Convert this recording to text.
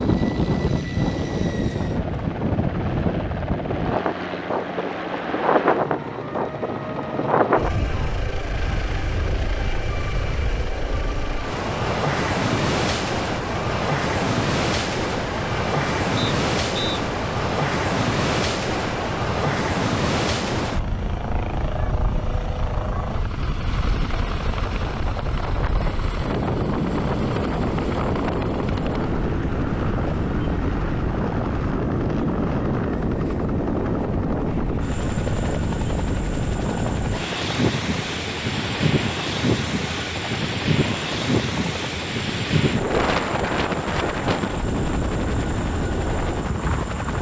(no speech)